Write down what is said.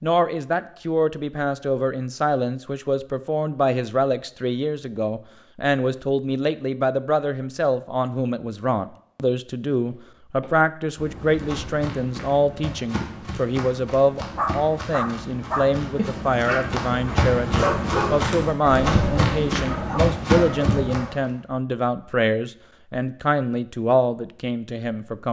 nor is that cure to be passed over in silence which was performed by his relics 3 years ago, and was told me lately by the brother himself on whom it was wrought. Others to do, a practice which greatly strengthens all teaching, for he was above all things inflamed with the fire of divine charity, of sober mind and patient, most diligently intent on devout prayers, and kindly to all that came to him for comfort.